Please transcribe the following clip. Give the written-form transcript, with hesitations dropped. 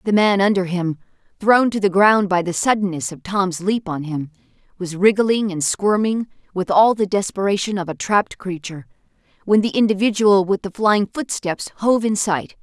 The man under him, thrown to the ground by the suddenness of Tom's leap on him, was wriggling and squirming with all the desperation of a trapped creature, when the individual with the flying footsteps hove in sight.